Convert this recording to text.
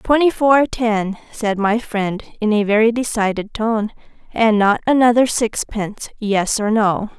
"24.10, said my friend in a very decided tone, "and not another 6pence, yes or no?"